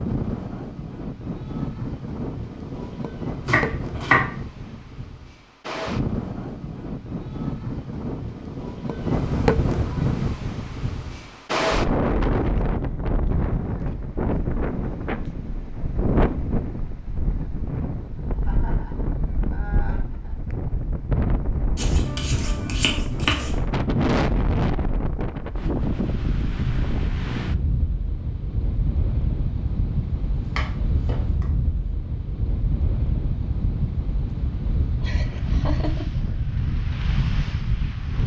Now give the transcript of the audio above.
(no speech)